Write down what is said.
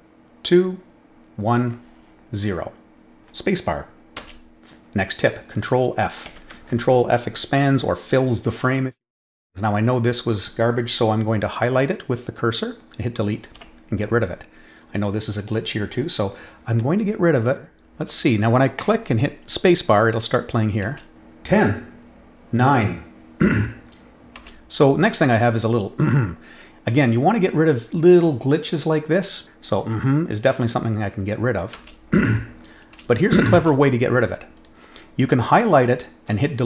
2, 1, 0. Spacebar. Next tip, Control F. Control F expands or fills the frame. Now I know this was garbage, so I'm going to highlight it with the cursor, hit delete, and get rid of it. I know this is a glitch here too, so I'm going to get rid of it. Let's see. Now when I click and hit spacebar, it'll start playing here. 10, 9. So next thing I have is a little Again, you want to get rid of little glitches like this. So is definitely something I can get rid of. But here's a clever way to get rid of it. You can highlight it and hit delete.